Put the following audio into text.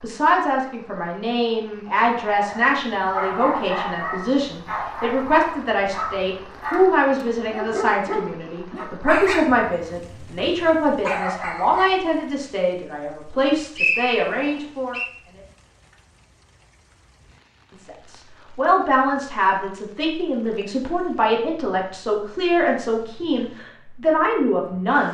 Besides asking for my name, address, nationality, vocation, and position, it requested that I state whom I was visiting in the science community, the purpose of my visit, the nature of my business, how long I intended to stay, did I have a place to stay arranged for, and sex. Well-balanced habits of thinking and living supported by an intellect so clear and so keen that I knew of none